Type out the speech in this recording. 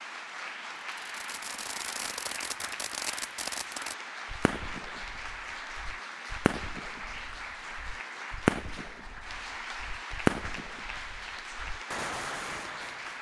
(no speech)